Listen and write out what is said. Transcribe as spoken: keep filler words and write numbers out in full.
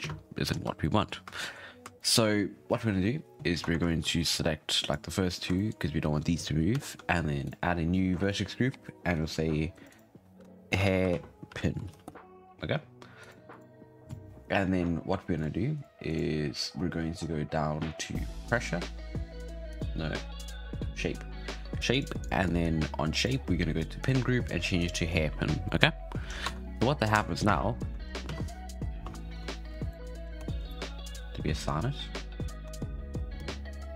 isn't what we want. So what we're going to do is we're going to select like the first two because we don't want these to move, and then add a new vertex group, and we'll say hairpin. Okay. And then what we're going to do is we're going to go down to pressure, no, shape, shape, and then on shape we're going to go to pin group and change it to hairpin. Okay. So what that happens now, to be assign it,